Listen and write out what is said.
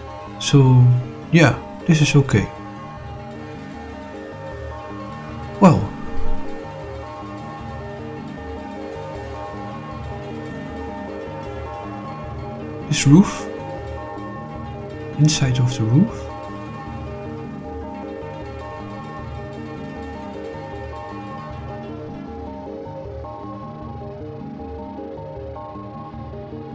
So yeah, this is okay. Well, this roof, inside of the roof,